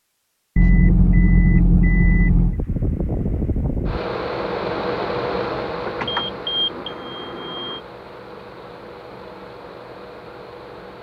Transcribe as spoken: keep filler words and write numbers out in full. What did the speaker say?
(no speech)